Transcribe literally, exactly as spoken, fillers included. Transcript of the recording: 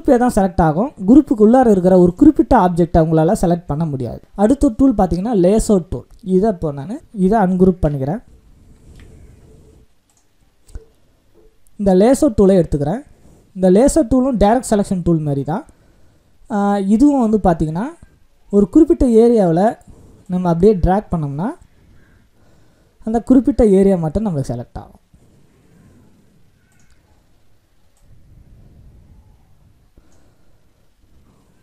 குரூப்பே தான் செலக்ட் ஆகும். குரூப்புக்கு உள்ளார இருக்கிற ஒரு குறிப்பிட்ட ஆப்ஜெக்டை உங்களால் செலக்ட் பண்ண முடியாது. அடுத்த டூல் பார்த்தீங்கன்னா லேசோ டூல். இதை இப்போ நான் இதை அன்குரூப் பண்ணிக்கிறேன். இந்த லேசோ டூலை எடுத்துக்கிறேன். இந்த லேசர் டூலும் டைரக்ட் செலெக்ஷன் டூல் மாதிரி தான். இதுவும் வந்து பார்த்திங்கன்னா ஒரு குறிப்பிட்ட ஏரியாவில் நம்ம அப்படியே ட்ராக் பண்ணோம்னா அந்த குறிப்பிட்ட ஏரியா மட்டும் நம்மளுக்கு செலக்ட் ஆகும்.